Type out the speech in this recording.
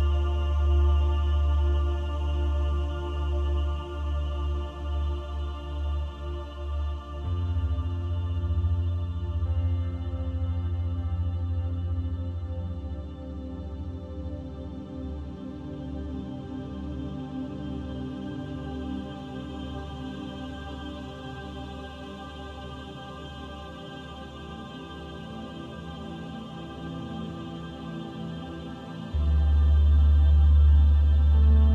(no speech)